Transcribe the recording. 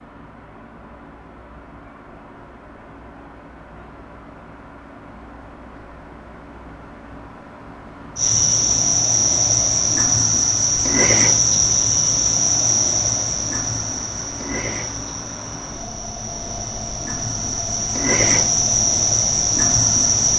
(no speech)